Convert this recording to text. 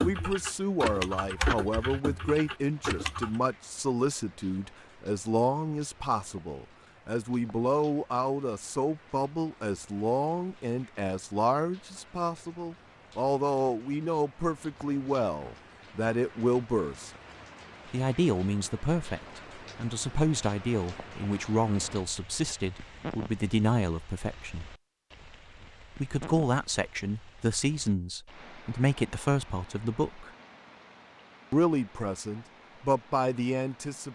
We pursue our life, however, with great interest and much solicitude, as long as possible, as we blow out a soap bubble as long and as large as possible, although we know perfectly well that it will burst. The ideal means the perfect, and a supposed ideal in which wrong still subsisted would be the denial of perfection. We could call that section The Seasons, and make it the first part of the book. Really present, but by the anticipation